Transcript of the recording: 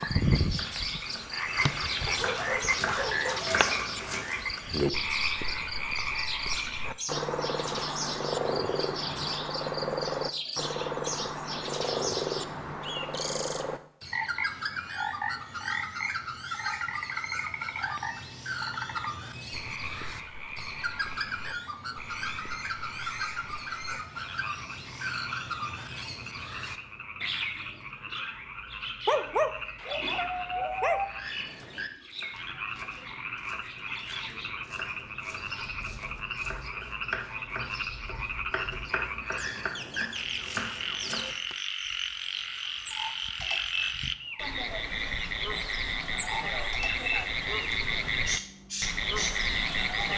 Nope.